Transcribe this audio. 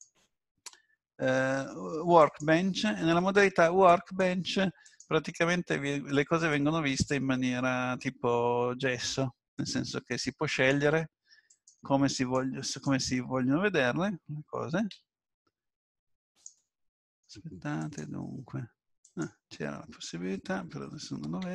Workbench, e nella modalità Workbench praticamente le cose vengono viste in maniera tipo gesso, nel senso che si può scegliere come si vogliono vederle le cose. Aspettate, dunque, c'era la possibilità, però adesso non lo vedo.